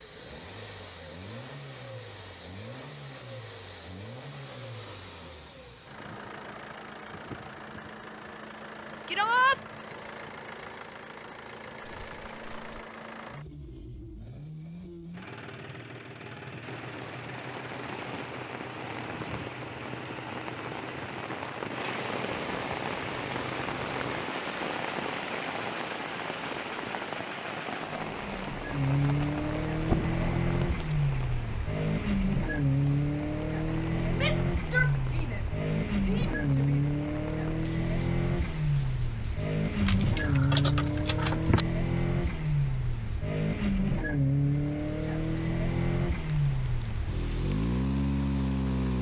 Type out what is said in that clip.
Get off!